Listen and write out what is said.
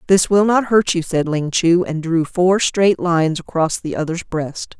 "This will not hurt you," said Ling Chu, and drew 4 straight lines across the other's breast.